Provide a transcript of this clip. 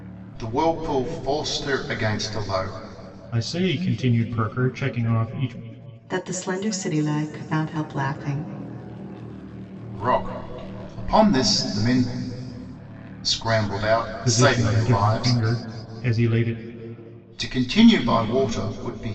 The whirlpool forced her against a low. "I say," continued Parker, checking off each that the slender city lad could not help laughing. "Rock." Upon this the men scrambled out, saving their lives. As he laid it. To continue by water would be